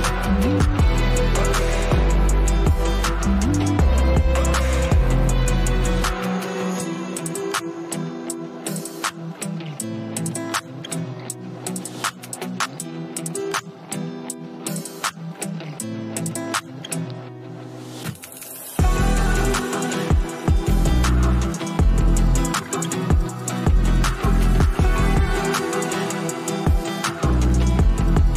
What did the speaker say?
(no speech)